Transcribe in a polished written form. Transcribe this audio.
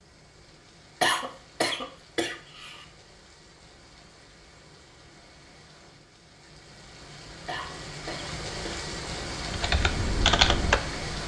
(no speech)